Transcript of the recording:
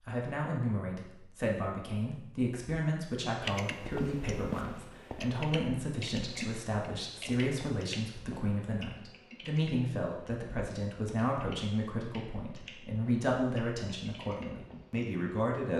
I have now enumerated, said Barbicane, the experiments which I call purely paper ones, and wholly insufficient to establish serious relations with the Queen of the Night. The meeting felt that the President was now approaching the critical point, and redoubled their attention accordingly. May be regarded as